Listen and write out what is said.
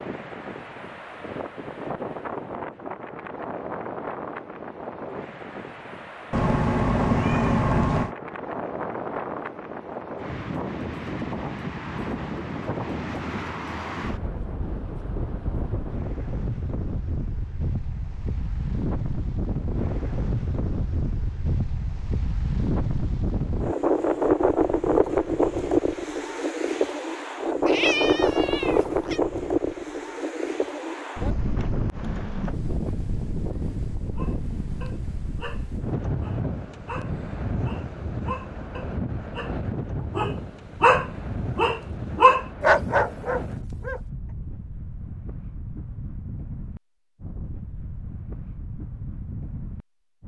(no speech)